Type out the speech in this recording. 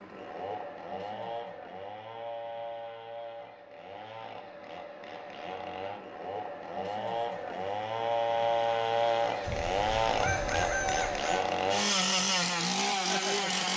(no speech)